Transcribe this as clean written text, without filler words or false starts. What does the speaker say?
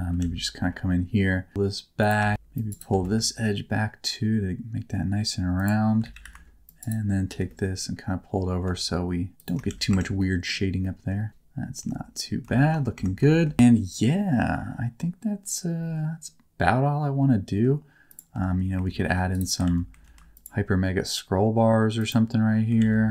Maybe just kind of come in here, pull this back, maybe pull this edge back too to make that nice and round. And then take this and kind of pull it over so we don't get too much weird shading up there. That's not too bad, looking good. And yeah, I think that's about all I want to do. You know, we could add in some hyper mega scroll bars or something right here.